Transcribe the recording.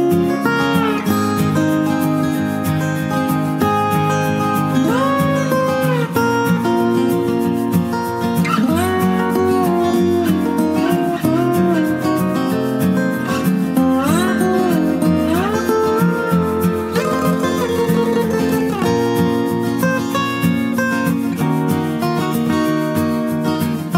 (no speech)